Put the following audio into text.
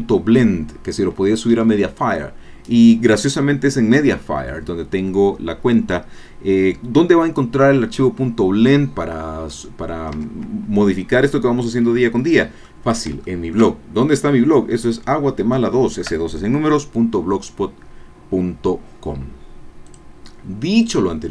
Blend, que se lo podía subir a Mediafire, y graciosamente es en Mediafire donde tengo la cuenta. ¿Dónde va a encontrar el archivo .blend para modificar esto que vamos haciendo día con día? Fácil, en mi blog. ¿Dónde está mi blog? Eso es aguatemala2, S2 es en números, .blogspot.com. Dicho lo anterior,